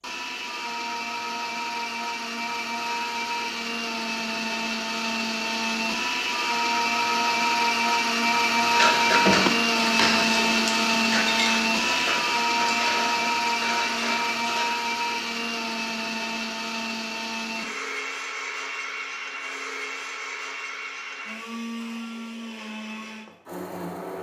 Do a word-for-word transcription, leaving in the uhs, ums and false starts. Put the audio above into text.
(no speech)